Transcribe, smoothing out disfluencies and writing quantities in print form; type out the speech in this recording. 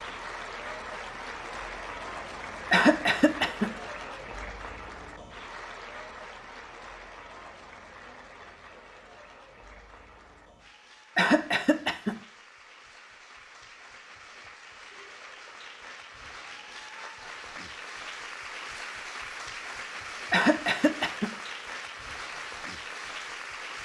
(no speech)